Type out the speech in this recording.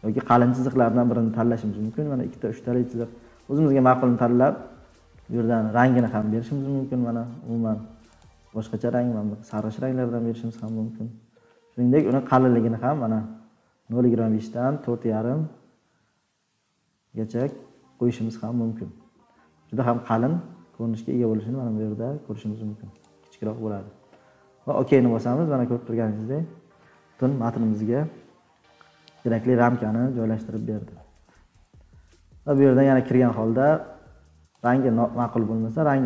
yoki qalin chiziqlardan birini tanlashimiz mumkin. Mana 2-3 talik chiziq o'zimizga ma'qulini tanlab, bu yerdan rangini ham berishimiz mumkin. Mana umuman boshqacha rang, mana sarg'ish ranglardan berishimiz ham mumkin. Shuningdek, uni qalinligini ham mana 0,5 dan 4,5 gacha qo'yishimiz ham mumkin. Juda ham qalin ko'rinishga ega bo'lishini mana bu yerda ko'rishimiz mumkin. Kichikroq bo'ladi. Va okeyni bosamiz. Mana ko'rib turganingizdek, butun matnimizga kerakli ramkani joylashtirib berdi. Va bu yerdan yana kirgan holda rangi ma'qul bo'lmasa, rang